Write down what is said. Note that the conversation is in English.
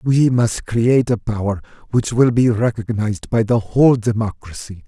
We must create a power which will be recognized by the whole democracy.